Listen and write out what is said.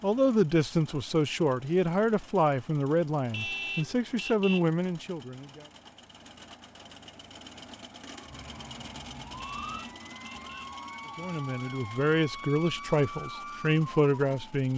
Although the distance was so short, he had hired a fly from the Red Lion, and 6 or 7 women and children had got... ornamented with various girlish trifles, framed photographs being